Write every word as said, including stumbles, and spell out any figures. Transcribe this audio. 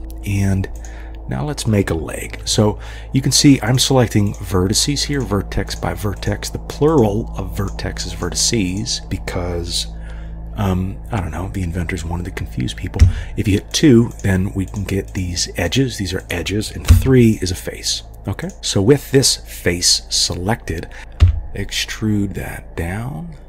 And now let's make a leg. So you can see I'm selecting vertices here, vertex by vertex. The plural of vertex is vertices because, um, I don't know, the inventors wanted to confuse people. If you hit two, then we can get these edges. These are edges, and three is a face. Okay, so with this face selected, extrude that down